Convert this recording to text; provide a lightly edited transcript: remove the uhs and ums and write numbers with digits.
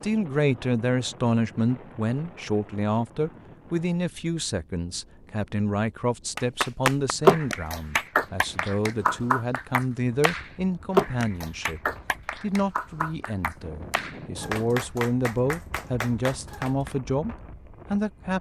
Still greater their astonishment when, shortly after, within a few seconds, Captain Rycroft steps upon the same ground, as though the two had come thither in companionship, did not re-enter. His oars were in the boat, having just come off a job, and the captain